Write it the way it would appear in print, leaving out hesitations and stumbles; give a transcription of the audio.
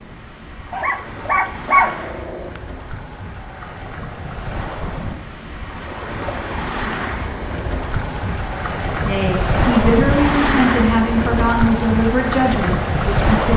He bitterly repented having forgotten the deliberate judgment which